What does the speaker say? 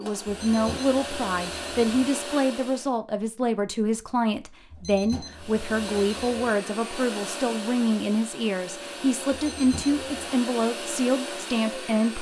It was with no little pride that he displayed the result of his labor to his client. Then, with her gleeful words of approval still ringing in his ears, he slipped it into its envelope, sealed, stamped, and